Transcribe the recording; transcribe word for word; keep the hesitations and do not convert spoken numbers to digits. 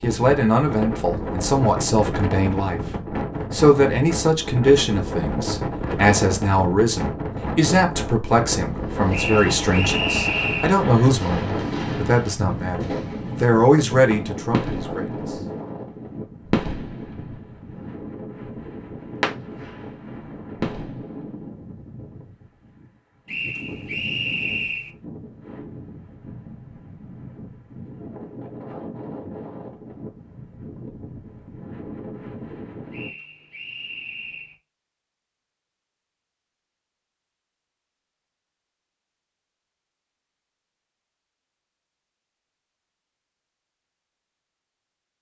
He has led an uneventful and somewhat self-contained life, so that any such condition of things as has now arisen is apt to perplex him from its very strangeness. I don't know whose mind, but that does not matter. They are always ready to trumpet his greatness.